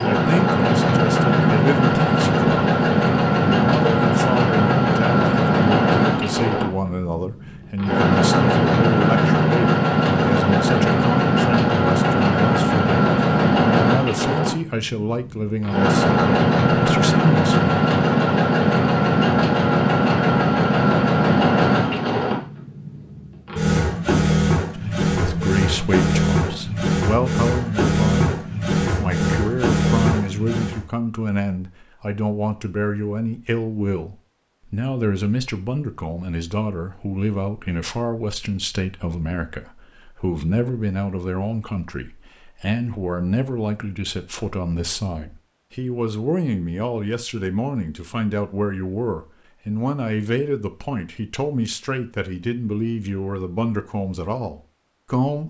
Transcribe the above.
Lincoln suggested a river tax credit. Mother and father looked at me like what to say to one another, and you can listen to the whole lecture later. He has been such a kind friend to us during the last few days, and I rather fancy I shall like living on the sea. Mr. Samuelson. With Grace Wade Jobs. Well, Helen replied, my career of crime is ready to come to an end. I don't want to bear you any ill will. Now there is a Mr. Bundercombe and his daughter who live out in a far western state of America, who've never been out of their own country, and who are never likely to set foot on this side. He was worrying me all yesterday morning to find out where you were, and when I evaded the point he told me straight that he didn't believe you were the Bundercombes at all. Combe